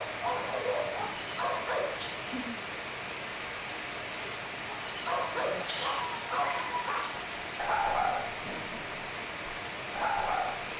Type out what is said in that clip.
(no speech)